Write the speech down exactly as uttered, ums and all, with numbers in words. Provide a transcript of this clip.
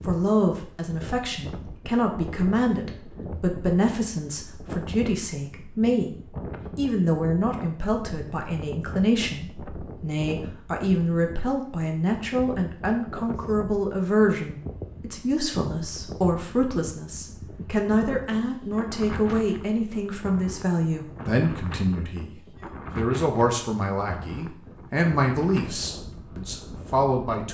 For love as an affection cannot be commanded, but beneficence for duty's sake may, even though we are not impelled to it by any inclination, nay, are even repelled by a natural and unconquerable aversion. Its usefulness or fruitlessness can neither add nor take away anything from this value. Then continued he, there is a horse for my lackey, and my valise, followed by